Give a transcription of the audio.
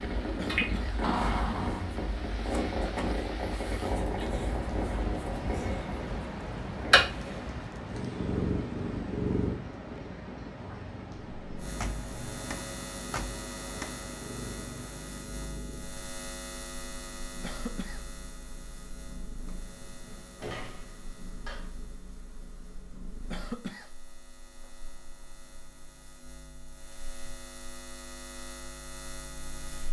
(no speech)